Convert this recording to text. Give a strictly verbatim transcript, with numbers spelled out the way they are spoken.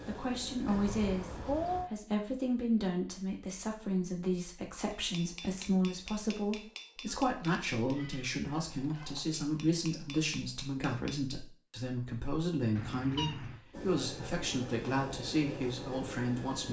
The question always is, has everything been done to make the sufferings of these exceptions as small as possible? It's quite natural that I should ask him to see some recent additions to MacGyver, isn't it? Then composedly and kindly, he was affectionately glad to see his old friend once more.